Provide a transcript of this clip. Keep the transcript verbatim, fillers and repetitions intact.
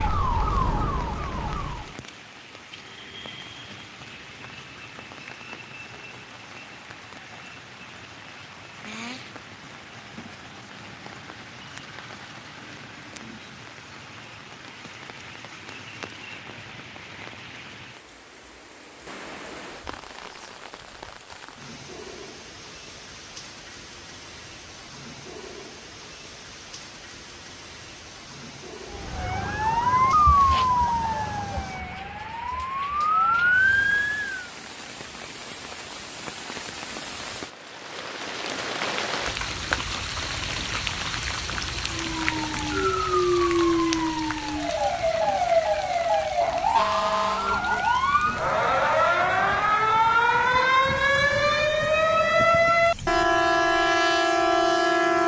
(no speech)